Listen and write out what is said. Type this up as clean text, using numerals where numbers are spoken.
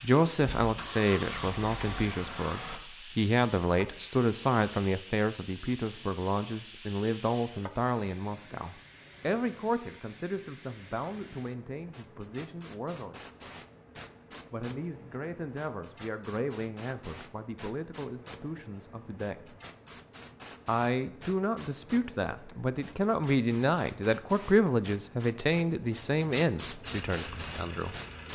Joseph Alekseyevich was not in Petersburg. He had of late stood aside from the affairs of the Petersburg lodges and lived almost entirely in Moscow. Every courtier considers himself bound to maintain his position worthily. But in these great endeavors we are gravely hampered by the political institutions of today. I do not dispute that, but it cannot be denied that court privileges have attained the same end, returned Prince Andrew.